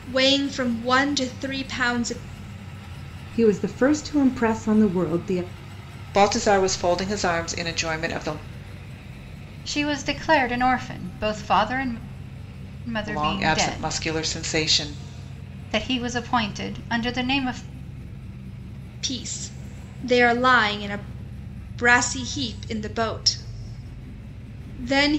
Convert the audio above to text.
weighing from 1 to 3 pounds. He was the first to impress on the world the... Balthazar was folding his arms in enjoyment of them. She was declared an orphan, both father and mother being dead. Long-absent muscular sensation. That he was appointed under the name of... Peace. They are lying in a brassy heap in the boat. Then